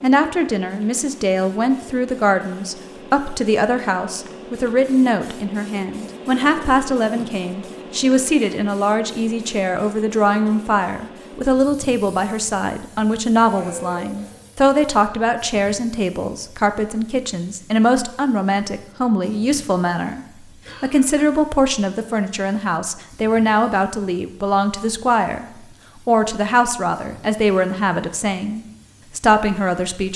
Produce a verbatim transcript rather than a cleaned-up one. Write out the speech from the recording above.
And after dinner, Missus Dale went through the gardens, up to the other house, with a written note in her hand. When half-past eleven came, she was seated in a large easy chair over the drawing-room fire, with a little table by her side, on which a novel was lying. Though they talked about chairs and tables, carpets and kitchens, in a most unromantic, homely, useful manner. A considerable portion of the furniture in the house they were now about to leave belonged to the squire, or to the house rather, as they were in the habit of saying. Stopping her other speech